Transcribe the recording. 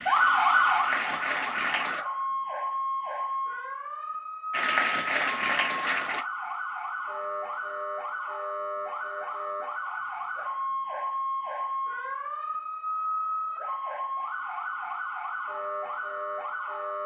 (no speech)